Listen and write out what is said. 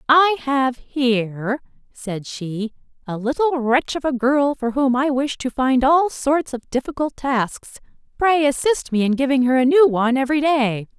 "I have here," said she, "a little wretch of a girl for whom I wish to find all sorts of difficult tasks. Pray assist me in giving her a new one every day."